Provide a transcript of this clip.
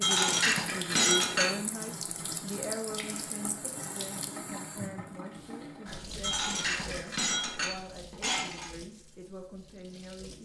Fahrenheit. The air will maintain 6 degrees apparent moisture to the air, while at 80 degrees it will contain nearly